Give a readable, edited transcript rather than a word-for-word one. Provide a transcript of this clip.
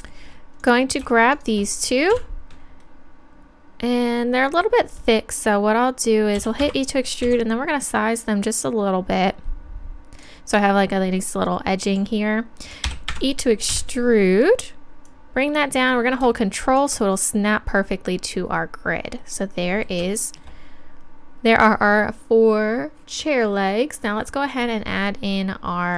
Going to grab these two, and they're a little bit thick, so what I'll do is I'll hit E to extrude, and then we're going to size them just a little bit. So I have like a nice little edging here. E to extrude, bring that down. We're going to hold control so it'll snap perfectly to our grid. So there are our 4 chair legs. Now let's go ahead and add in our